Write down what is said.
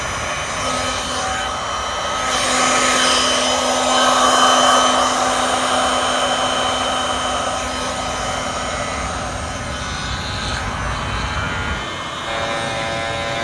(no speech)